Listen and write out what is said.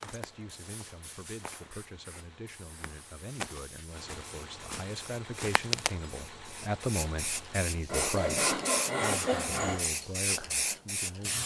The best use of income forbids the purchase of an additional unit of any good unless it affords the highest gratification obtainable at the moment at an equal price.